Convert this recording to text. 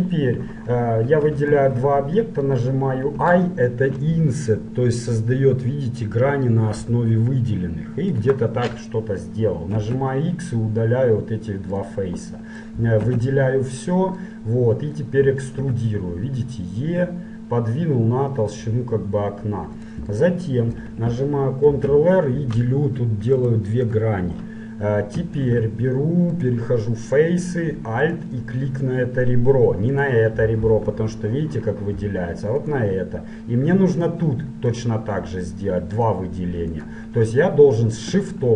Теперь я выделяю два объекта, нажимаю I, это inset, то есть создает, видите, грани на основе выделенных. И где-то так что-то сделал. Нажимаю X и удаляю вот эти два фейса. Выделяю все, вот, и теперь экструдирую. Видите, E подвинул на толщину как бы окна. Затем нажимаю Ctrl-R и делю, тут делаю две грани. Теперь беру, перехожу в фейсы, Alt и клик на это ребро. Не на это ребро, потому что видите, как выделяется, а вот на это. И мне нужно тут точно так же сделать два выделения. То есть я должен с Shift